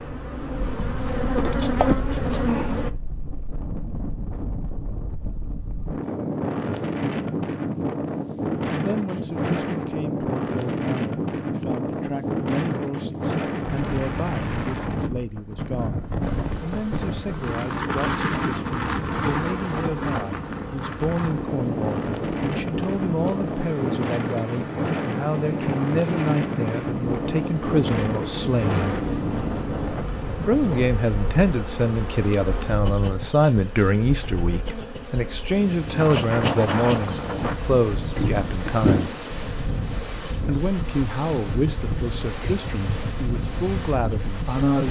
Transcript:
Then when Sir Tristram came to Old Manor, he found the track of many horses, and thereby he wist his lady was gone. And then Sir Segwarides brought Sir Tristram to a lady thereby, who was born in Cornwall, and she told him all the perils of that valley, and how there came never knight there but were taken prisoner or slain. Burlingame had intended sending Kitty out of town on an assignment during Easter week. An exchange of telegrams that morning closed the gap in time. And when King Howell wist that was Sir Tristram, he was full glad of him.